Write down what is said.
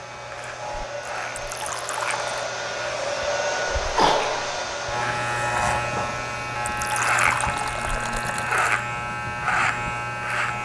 (no speech)